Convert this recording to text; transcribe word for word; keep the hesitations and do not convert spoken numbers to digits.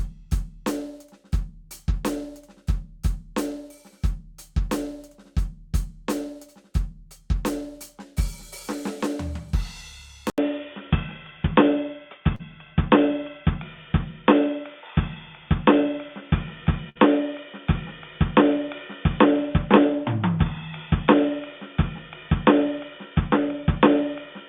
(no speech)